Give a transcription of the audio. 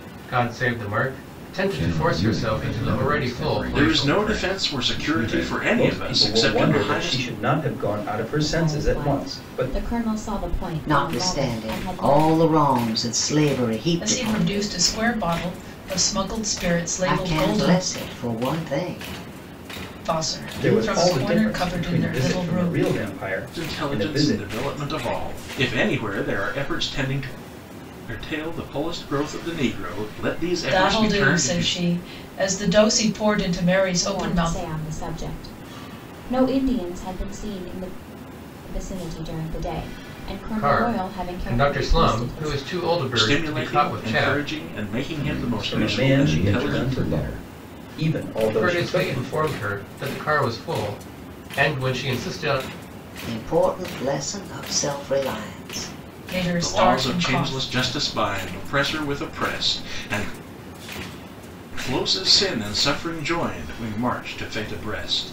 God save the mark. Tempted to force yourself into the already full. There is no defense or security for any of us except in the highest. She should not have gone out of her senses at once. But the Colonel saw the point. Notwithstanding all the wrongs that slavery heaped upon her, produced a square bottle of smuggled spirits labeled golden. I can't bless it for one thing. Foster, there was all the difference between a visit from a real vampire and a visit. The development of all. If anywhere there are efforts tending to curtail the fullest growth of the Negro, let these efforts be turned. That'll do, said she, as the dose he poured into Mary's open mouth. Say on the subject. No Indians had been seen in the vicinity during the day, and Colonel Royal having and Dr. Slum, who was too old a bird to be caught with chaff, encouraging and making him the most useful and intelligent for better. Even although she informed her that the car was full, and when she insisted on the important lesson of self-reliance. The laws of changeless justice bind, oppressor with oppressed, and close as sin and suffering joined, we march to fate abreast.